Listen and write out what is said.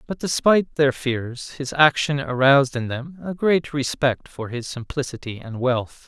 But despite their fears, his action aroused in them a great respect for his simplicity and wealth.